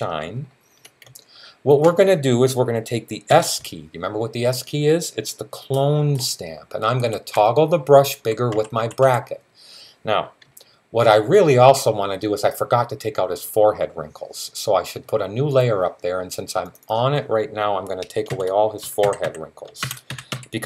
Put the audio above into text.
sign. What we're going to do is we're going to take the S key. You remember what the S key is? It's the clone stamp. And I'm going to toggle the brush bigger with my bracket. Now, what I really also want to do is I forgot to take out his forehead wrinkles. So I should put a new layer up there. And since I'm on it right now, I'm going to take away all his forehead wrinkles.